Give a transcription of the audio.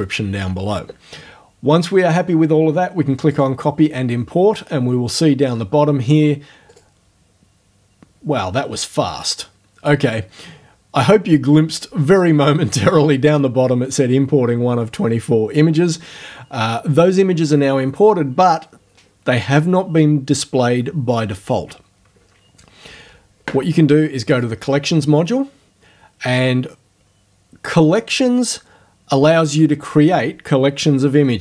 description down below. Once we are happy with all of that, we can click on copy and import, and we will see down the bottom here. Wow, that was fast. Okay, I hope you glimpsed very momentarily down the bottom it said importing one of 24 images. Those images are now imported, but they have not been displayed by default. What you can do is go to the Collections module, and Collections allows you to create collections of images.